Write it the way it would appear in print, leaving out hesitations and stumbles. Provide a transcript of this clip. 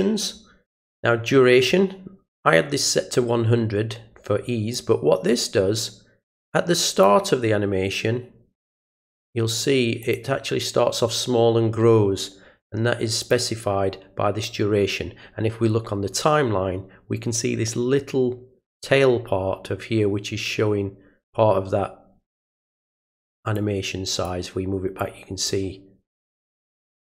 Now duration, I had this set to 100 for ease, but what this does, at the start of the animation, you'll see it actually starts off small and grows, and that is specified by this duration. And if we look on the timeline, we can see this little tail part of here which is showing part of that animation size. If we move it back, you can see